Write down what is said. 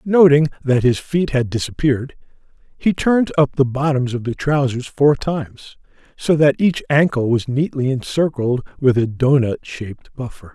Noting that his feet had disappeared, he turned up the bottoms of the trousers 4 times, so that each ankle was neatly encircled with a donut-shaped buffer.